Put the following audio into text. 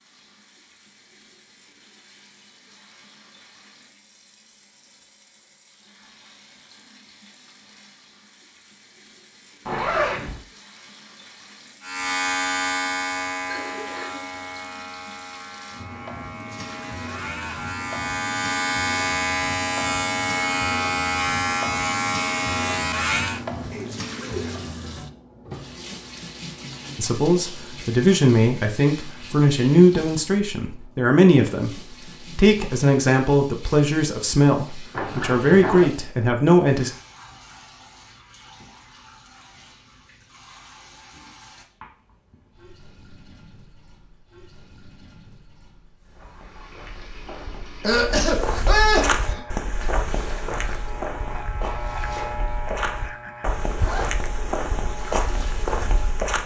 Principles, the division may, I think, furnish a new demonstration. There are many of them. Take as an example the pleasures of smell, which are very great and have no antecedent.